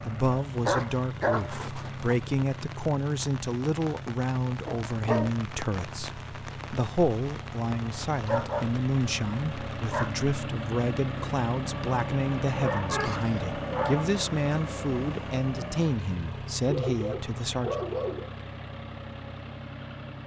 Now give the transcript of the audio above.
Above was a dark roof, breaking at the corners into little round overhanging turrets. The whole lying silent in the moonshine, with a drift of ragged clouds blackening the heavens behind it. "Give this man food and detain him," said he to the sergeant.